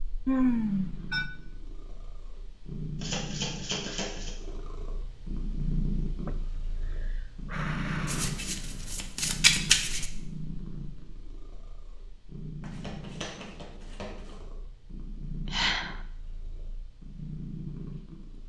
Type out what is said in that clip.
(no speech)